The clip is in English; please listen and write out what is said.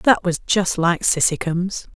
That was just like Sissykums.